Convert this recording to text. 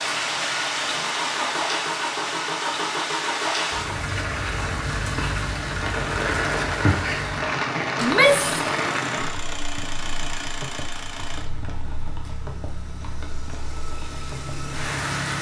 (no speech)